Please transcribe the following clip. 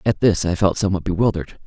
At this, I felt somewhat bewildered.